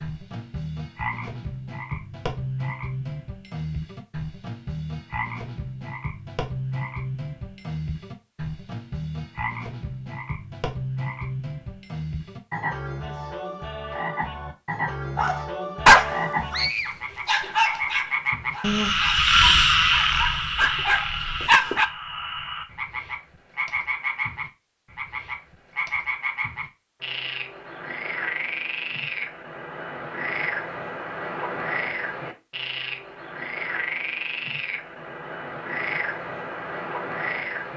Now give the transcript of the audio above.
(no speech)